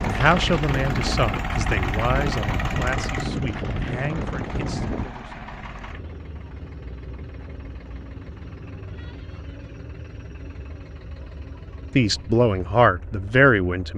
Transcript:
And how shall the man decide as they rise on the glassy sweep and hang for an instant? Feast blowing hard, the very wind to